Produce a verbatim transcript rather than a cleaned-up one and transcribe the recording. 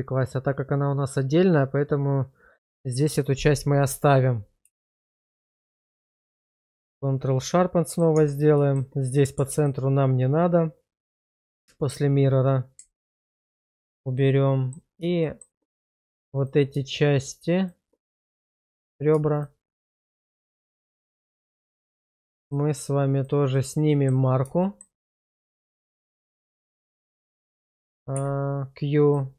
класть, а так как она у нас отдельная, поэтому здесь эту часть мы оставим. Ctrl Sharpen снова сделаем. Здесь по центру нам не надо. После миррора уберем. И вот эти части, ребра, мы с вами тоже снимем марку Q.